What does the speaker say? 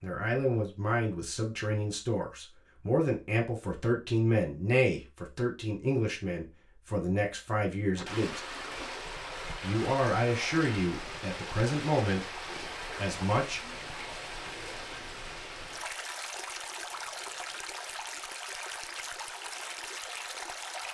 Their island was mined with subterranean stores, more than ample for 13 men, nay, for 13 Englishmen for the next 5 years at least. You are, I assure you, at the present moment, as much